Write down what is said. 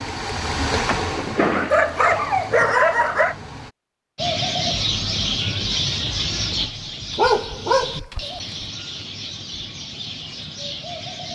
(no speech)